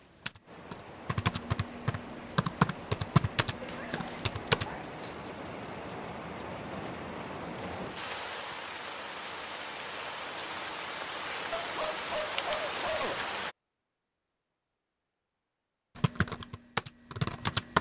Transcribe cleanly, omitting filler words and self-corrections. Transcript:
(no speech)